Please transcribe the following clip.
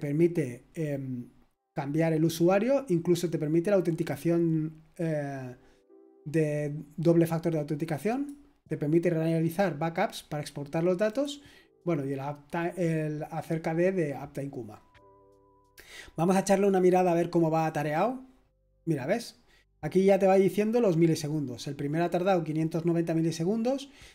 permite cambiar el usuario, incluso te permite la autenticación de doble factor de autenticación, te permite realizar backups para exportar los datos, bueno, y el acerca de Uptime Kuma. Vamos a echarle una mirada a ver cómo va atareado. Mira, ¿ves? Aquí ya te va diciendo los milisegundos. El primero ha tardado 590 milisegundos,